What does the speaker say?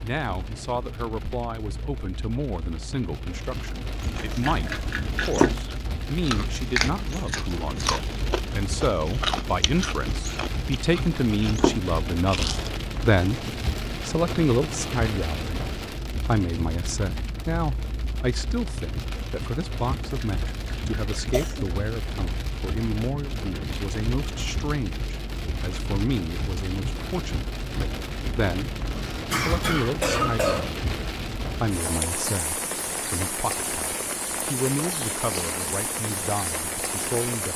Now he saw that her reply was open to more than a single construction. It might, of course, mean she did not love Kulonset, and so, by inference, be taken to mean she loved another. Then, selecting a little side gallery, I made my essay. Now, I still think that for this box of magic to have escaped the wear of time for immemorial years was a most strange, as for me it was a most fortunate thing. Then, selecting a little side gallery, I made my essay. In his pocket, he removed the cover of the right-hand dial controlling the